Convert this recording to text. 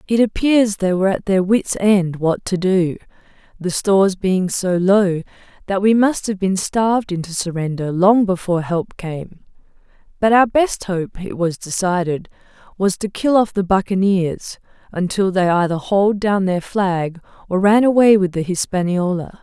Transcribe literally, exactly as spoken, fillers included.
It appears they were at their wits' end what to do, the stores being so low that we must have been starved into surrender long before help came. But our best hope, it was decided, was to kill off the buccaneers until they either hauled down their flag or ran away with the Hispaniola.